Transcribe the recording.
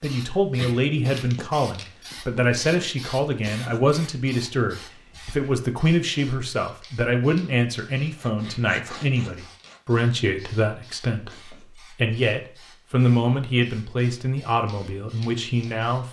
Then you told me a lady had been calling, but that I said if she called again, I wasn't to be disturbed. If it was the Queen of Sheba herself, that I wouldn't answer any phone tonight for anybody. Differentiate to that extent. And yet, from the moment he had been placed in the automobile in which he now